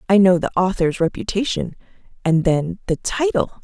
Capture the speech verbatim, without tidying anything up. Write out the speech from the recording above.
I know the author's reputation, and then the title.